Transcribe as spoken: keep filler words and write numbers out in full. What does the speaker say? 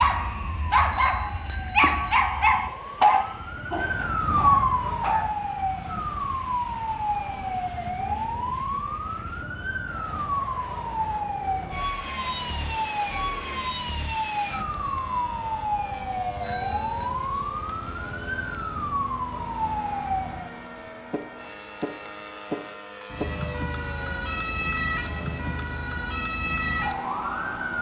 (no speech)